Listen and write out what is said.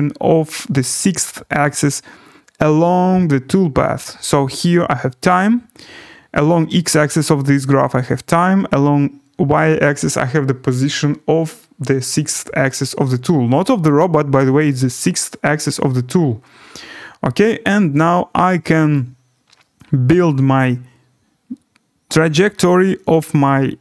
of the 6th axis along the toolpath. So here I have time. Along x-axis of this graph I have time. Along y-axis I have the position of the 6th axis of the tool. Not of the robot, by the way, it's the 6th axis of the tool. Okay, and now I can build my trajectory of my